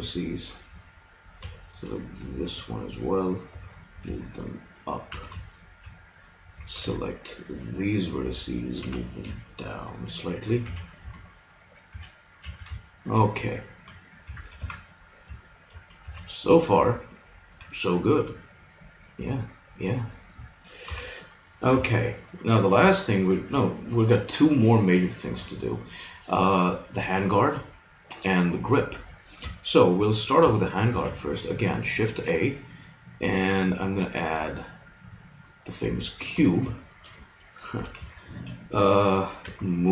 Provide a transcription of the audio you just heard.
Select this one as well, move them up. Select these vertices, move them down slightly. Okay. So far, so good. Yeah. Okay, now the last thing, we've got two more major things to do. The handguard and the grip. So we'll start off with the handguard first. Again, Shift A, and I'm going to add the famous cube. Move